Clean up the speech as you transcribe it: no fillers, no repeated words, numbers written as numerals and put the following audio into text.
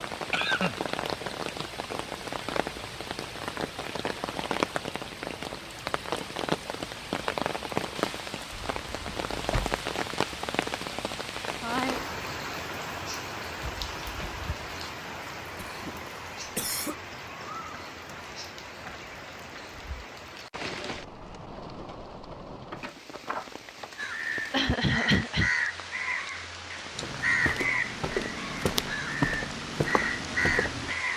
(no speech)